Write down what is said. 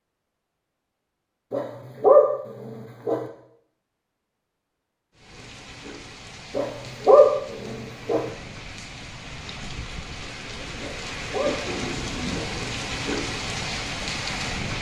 (no speech)